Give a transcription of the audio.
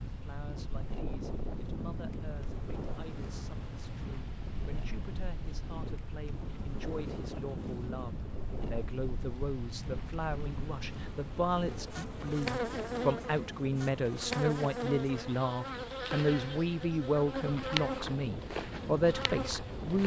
Flowers like these gives Mother Earth great Ida's subtlest dream. When Jupiter, his heart aflame, enjoyed his lawful love, there glowed the rose, the flowering rush, the violet's deep bloom. From out green meadows snow-white lilies laughed, and those wavy welcome locks me, or that face